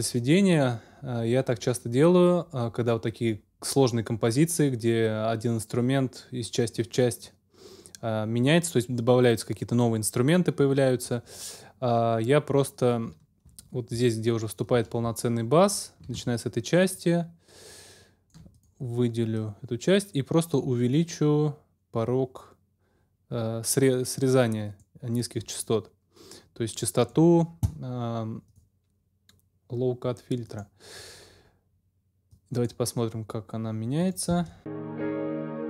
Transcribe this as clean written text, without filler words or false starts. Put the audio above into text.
Сведения я так часто делаю, когда вот такие сложные композиции, где один инструмент из части в часть меняется, то есть добавляются какие-то новые инструменты, появляются. Я просто вот здесь, где уже вступает полноценный бас, начиная с этой части, выделю эту часть и просто увеличу порог срезания низких частот. То есть частоту low-cut фильтра. Давайте посмотрим, как она меняется.